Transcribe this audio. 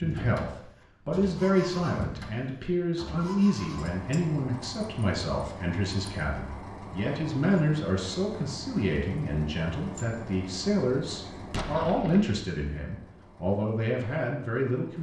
health, but is very silent and appears uneasy when anyone except myself enters his cabin. Yet his manners are so conciliating and gentle that the sailors are all interested in him, although they have had very little